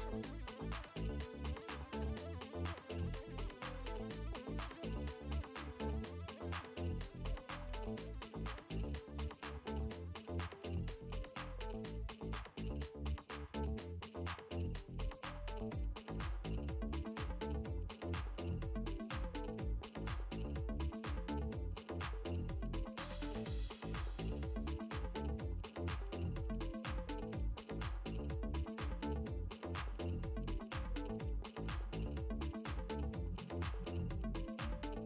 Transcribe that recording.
(no speech)